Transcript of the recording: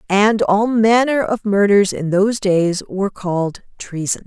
And all manner of murders in those days were called treason.